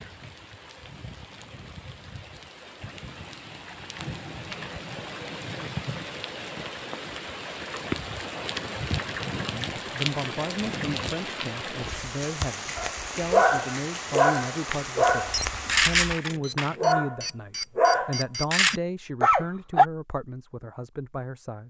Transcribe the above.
The bombardment from the French camp was very heavy. Shells and grenades falling in every part of the city. Cannonading was not renewed that night, and at dawn of day she returned to her apartments with her husband by her side.